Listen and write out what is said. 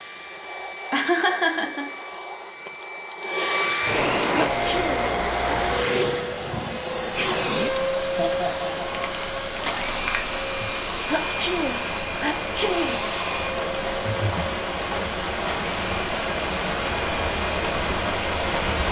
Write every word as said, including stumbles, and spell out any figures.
(no speech)